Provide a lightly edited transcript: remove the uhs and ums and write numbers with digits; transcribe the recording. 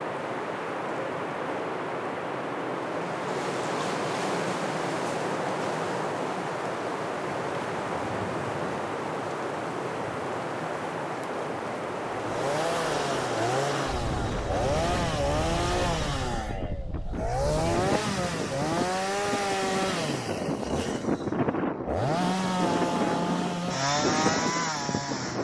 (no speech)